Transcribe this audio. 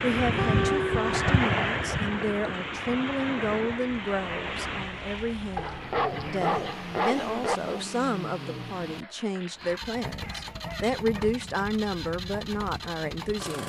We have had 2 frosty nights, and there are trembling golden groves on every hand day. Then also some of the party changed their plans. That reduced our number, but not our enthusiasm.